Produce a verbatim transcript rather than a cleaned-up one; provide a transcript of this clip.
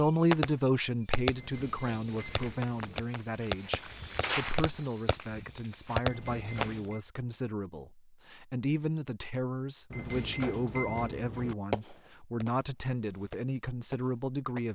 Only the devotion paid to the crown was profound during that age. The personal respect inspired by Henry was considerable, and even the terrors with which he overawed everyone were not attended with any considerable degree of